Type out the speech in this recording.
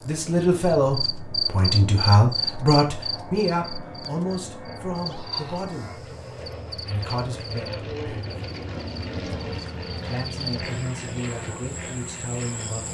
This little fellow, pointing to Hal, brought me up almost from the bottom and caught his breath, glancing apprehensively at the great boots towering above